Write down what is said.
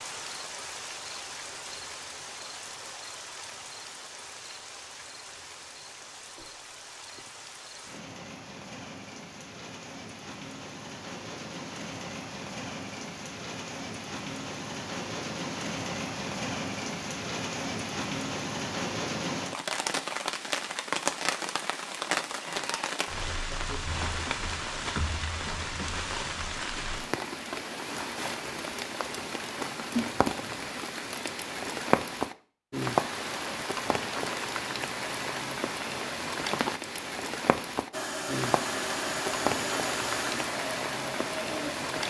(no speech)